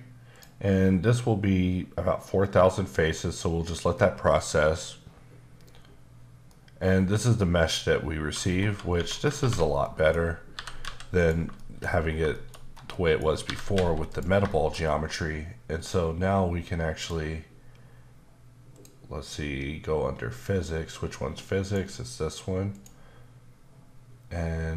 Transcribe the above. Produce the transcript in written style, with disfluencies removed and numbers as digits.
And this will be about 4,000 faces, so we'll just let that process. And this is the mesh that we receive, which this is a lot better than having it the way it was before with the metaball geometry. And so now we can actually, let's see, go under physics. Which one's physics? It's this one. And